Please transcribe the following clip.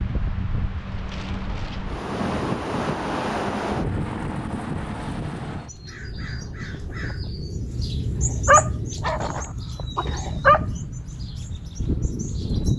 (no speech)